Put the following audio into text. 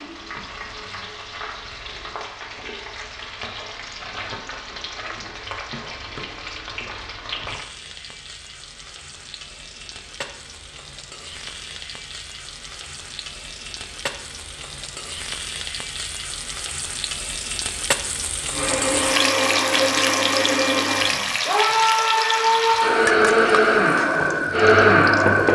(no speech)